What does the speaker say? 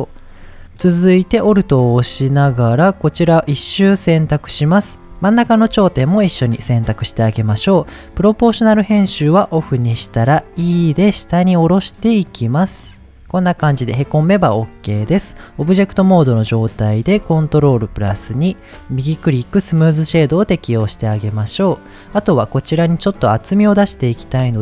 続いてオルトを押しながらこちら1周選択します。真ん中の頂点も一緒に選択してあげましょう。プロポーショナル編集はオフにしたら E で下に下ろしていきます。こんな感じでへこめば OK です。オブジェクトモードの状態でコントロールプラスに右クリックスムーズシェードを適用してあげましょう。あとはこちらにちょっと厚みを出していきたいので